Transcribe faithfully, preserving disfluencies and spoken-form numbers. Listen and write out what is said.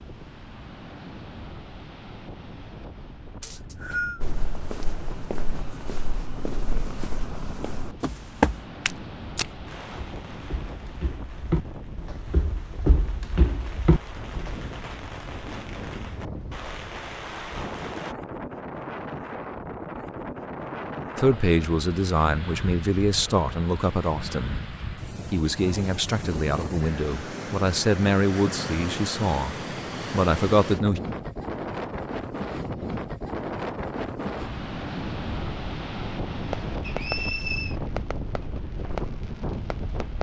Third page was a design which made Villiers start and look up at Austin. He was gazing abstractedly out of the window. What I said Mary would see, she saw. But I forgot that no...